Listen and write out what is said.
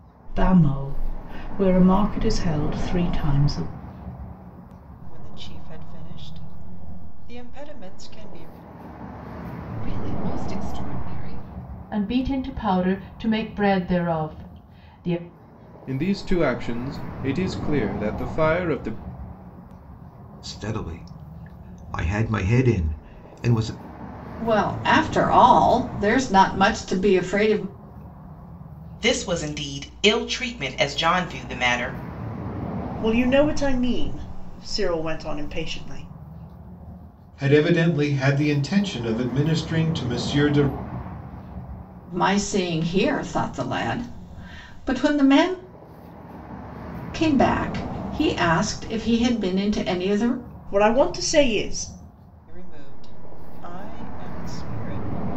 Baumo, where a market is held 3 times a week. When the chief had finished, the impediments can be really most extraordinary, and beat into powder to make bread thereof. In these 2 actions, it is clear that the fire of the... Steadily. I had my head in, and was... Well, after all, there's not much to be afraid of. This was indeed ill treatment as John viewed the matter. Well, you know what I mean, Cyril went on impatiently. Had evidently had the intention of administering to Monsieur de... My seeing here, thought the lad. But when the man came back, he asked if he had been into any of the... What I want to say is,